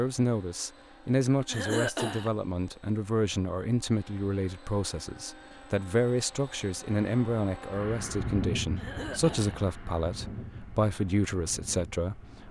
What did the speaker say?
deserves notice, inasmuch as arrested development and reversion are intimately related processes, that various structures in an embryonic or arrested condition, such as a cleft palate, bifid uterus, etc.,